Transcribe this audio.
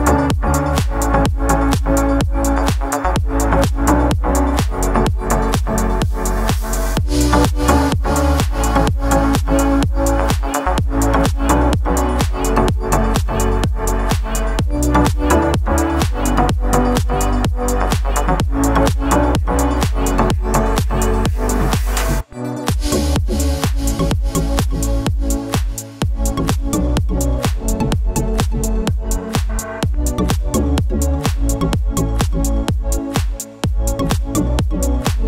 (no speech)